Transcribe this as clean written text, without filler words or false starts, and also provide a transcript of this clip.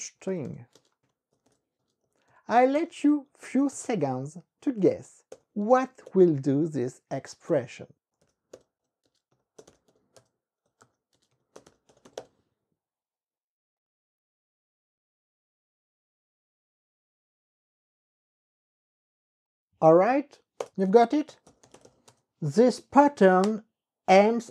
string. I let you few seconds to guess what will do this expression. Alright, you've got it? This pattern aims